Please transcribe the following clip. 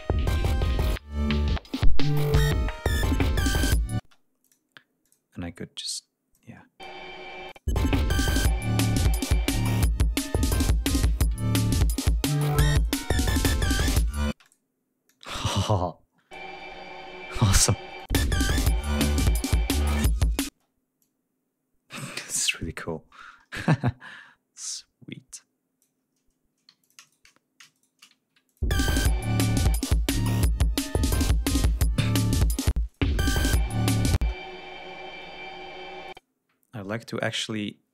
And I could just, yeah. Oh, awesome. This is really cool. Sweet. I'd like to actually